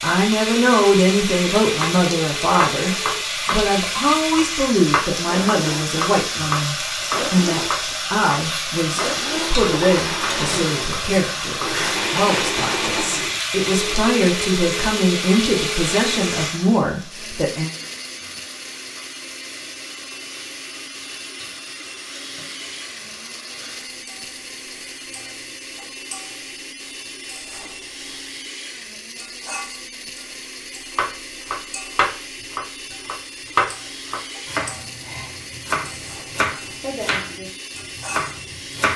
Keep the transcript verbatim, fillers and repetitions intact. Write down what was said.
I never knowed anything about my mother or father, but I've always believed that my mother was a white woman, and that I was put away to serve the character. I always thought this. It was prior to their coming into the possession of more that